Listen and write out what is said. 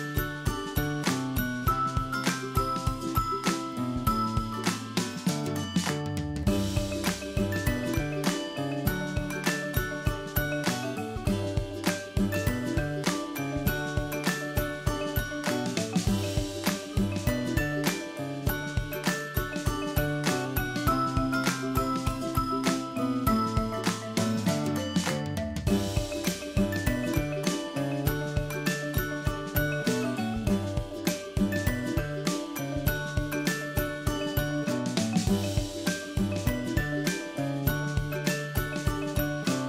(no speech)